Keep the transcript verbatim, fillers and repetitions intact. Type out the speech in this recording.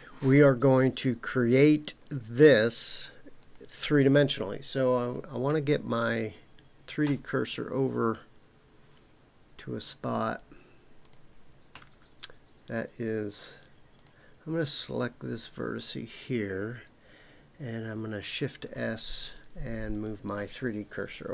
we are going to create this three-dimensionally. So I, I want to get my three D cursor over to a spot that is, I'm going to select this vertex here, and I'm going to shift S and move my three D cursor